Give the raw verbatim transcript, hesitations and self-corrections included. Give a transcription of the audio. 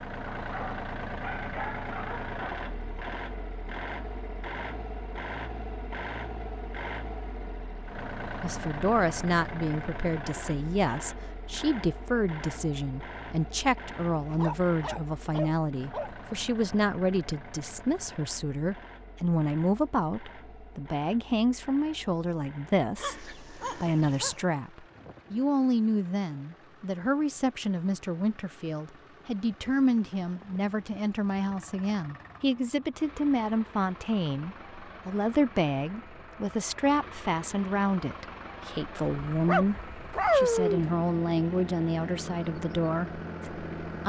As for Doris not being prepared to say yes, she deferred decision and checked Earl on the verge of a finality, for she was not ready to dismiss her suitor, and when I move about, the bag hangs from my shoulder like this by another strap. You only knew then that her reception of Mister Winterfield had determined him never to enter my house again. He exhibited to Madame Fontaine a leather bag with a strap fastened round it. "Hateful woman," she said in her own language on the outer side of the door.